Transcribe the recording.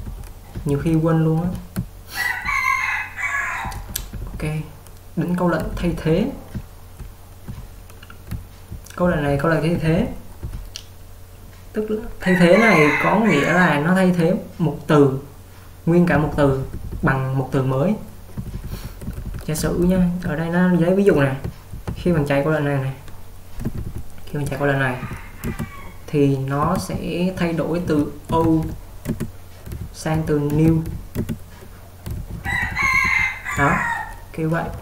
nhiều khi quên luôn á. Ok, đến câu lệnh thay thế. Câu lệnh này câu lệnh thay thế, tức là thay thế này có nghĩa là nó thay thế một từ, nguyên cả một từ bằng một từ mới. Giả sử nha, ở đây nó lấy ví dụ này, khi mình chạy câu lệnh này, khi mình chạy câu lệnh này thì nó sẽ thay đổi từ old sang từ new đó, kiểu vậy.